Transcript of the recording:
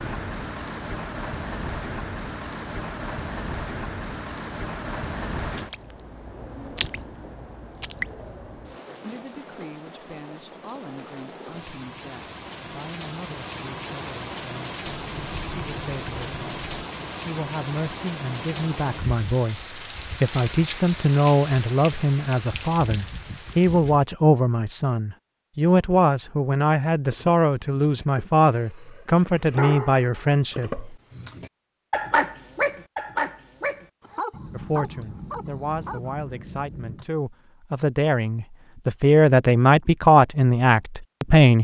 Under the decree which banished all immigrants on pain of death. By my mother she is troubled, and she will say to herself, "He will have mercy and give me back my boy. If I teach them to know and love him as a father, he will watch over my son. You it was who, when I had the sorrow to lose my father, comforted me by your friendship, your fortune. There was the wild excitement, too, of the daring, the fear that they might be caught in the act, the pain